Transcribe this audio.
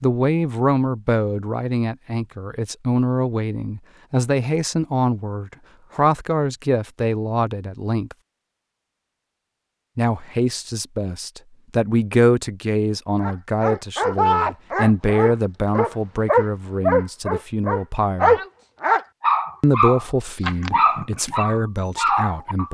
The wave roamer bode riding at anchor, its owner awaiting. As they hasten onward, Hrothgar's gift they lauded at length. Now haste is best, that we go to gaze on our Geatish lord, and bear the bountiful breaker of rings to the funeral pyre. And the baleful fiend its fire belched out, and